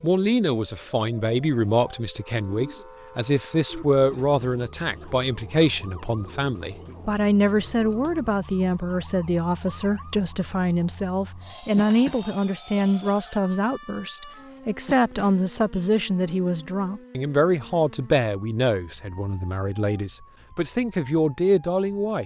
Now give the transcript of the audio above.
"Morlina was a fine baby," remarked Mr. Kenwigs, as if this were rather an attack by implication upon the family. "But I never said a word about the Emperor," said the officer, justifying himself, and unable to understand Rostóv's outburst, except on the supposition that he was drunk. "And very hard to bear, we know," said one of the married ladies. "But think of your dear darling wife.